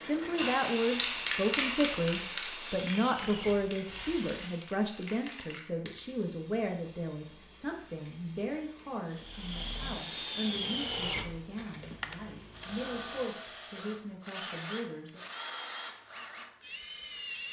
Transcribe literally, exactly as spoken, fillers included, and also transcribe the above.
Simply that word, spoken quickly, but not before this Hubert had brushed against her so that she was aware that there was something very hard and metallic underneath this gray gown. Light, little torch to hasten across the borders.